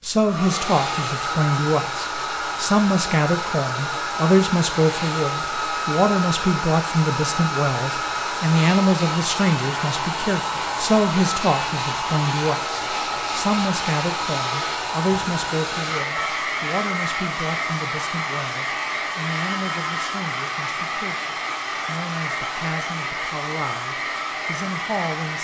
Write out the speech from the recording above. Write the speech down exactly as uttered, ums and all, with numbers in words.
So his talk is explained to us. Some must gather corn, others must go for wood, water must be brought from the distant wells, and the animals of the strangers must be cared for. So his talk is explained to us. Some must gather corn, others must go for wood, water must be brought from the distant wells, and the animals of the strangers must be cared for. Known as the Chasm of the Colorado, is in a hall in the